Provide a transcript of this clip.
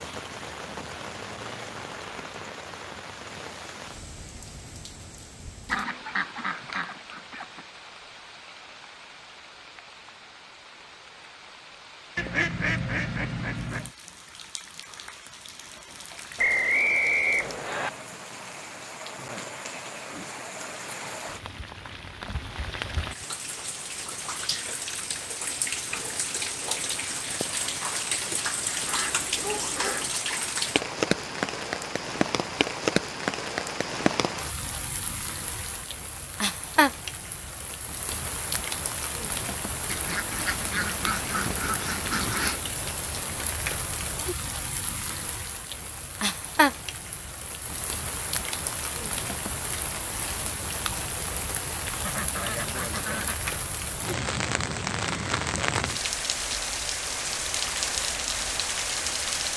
(no speech)